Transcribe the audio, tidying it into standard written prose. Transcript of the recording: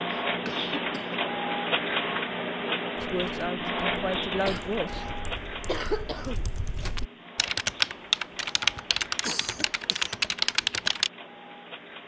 It works out to be quite a loud voice.